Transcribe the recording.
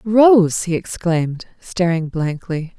"Rose!" he exclaimed, staring blankly.